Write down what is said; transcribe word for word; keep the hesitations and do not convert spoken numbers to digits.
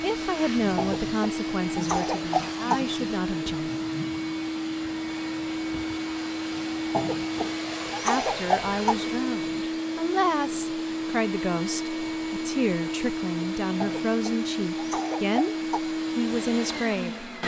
If I had known what the consequences were to be, I should not have jumped. After I was drowned. Alas!" cried the ghost, a tear trickling down her frozen cheek. "Again?" He was in his grave.